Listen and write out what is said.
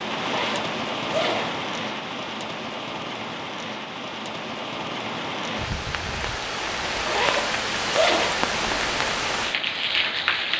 (no speech)